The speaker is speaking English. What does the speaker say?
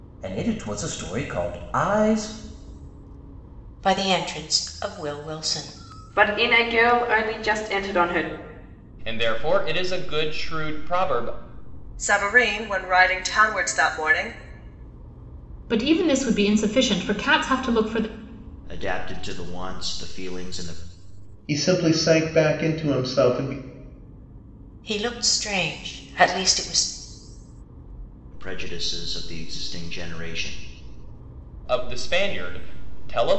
and it was a story called Eyes by the entrance of Will Wilson. But in a girl only just entered on her, and therefore it is a good, shrewd proverb. Savareen, when riding townwards that morning. But even this would be insufficient, for cats have to look for the... adapted to the wants, the feelings, and the... He simply sank back into himself and... He looked strange. At least it was... prejudices of the existing generation. Of the Spaniard. Tell